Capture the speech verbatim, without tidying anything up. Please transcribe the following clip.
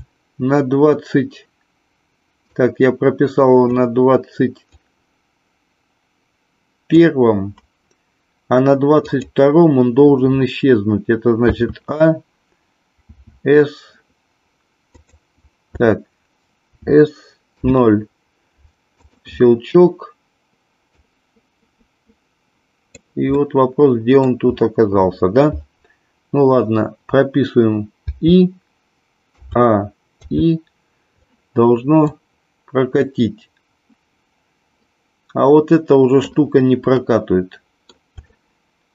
на двадцать. Так, я прописал его на двадцать первом. А на двадцать втором он должен исчезнуть. Это значит А, С, так, С ноль. Щелчок. И вот вопрос, где он тут оказался, да? Ну ладно, прописываем И, А, И должно прокатить. А вот эта уже штука не прокатывает.